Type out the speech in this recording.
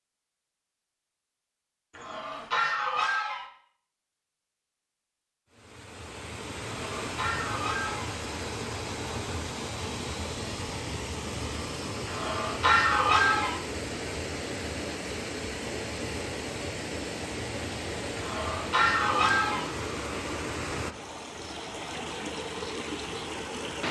(no speech)